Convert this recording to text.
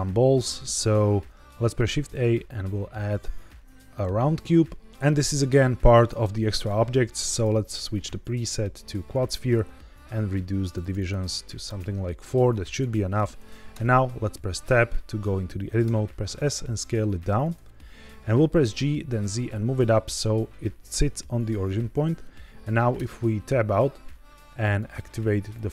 balls. So let's press Shift A and we'll add a round cube. And this is again part of the extra objects. So let's switch the preset to quad sphere and reduce the divisions to something like 4. That should be enough. And now let's press Tab to go into the edit mode, press S and scale it down. And we'll press G, then Z and move it up so it sits on the origin point. And now if we tab out and activate the